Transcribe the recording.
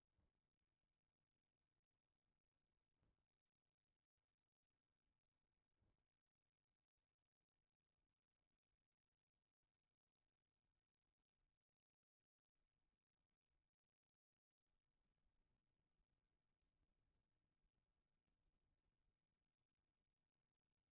(no speech)